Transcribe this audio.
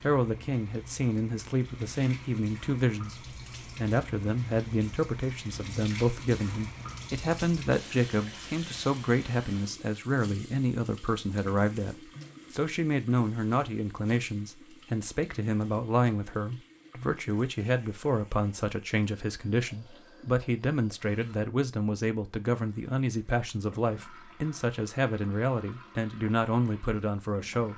Herod the king had seen in his sleep the same evening 2 visions, and after them had the interpretations of them both given him. It happened that Jacob came to so great happiness as rarely any other person had arrived at. So she made known her naughty inclinations, and spake to him about lying with her, virtue which he had before upon such a change of his condition; but he demonstrated that wisdom was able to govern the uneasy passions of life, in such as have it in reality, and do not only put it on for a show.